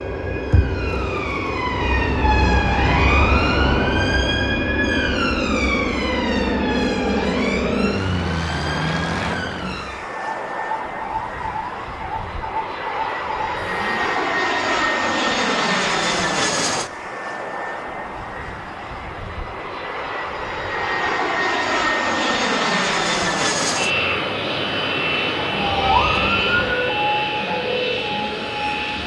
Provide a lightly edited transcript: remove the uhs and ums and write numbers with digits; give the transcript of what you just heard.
(no speech)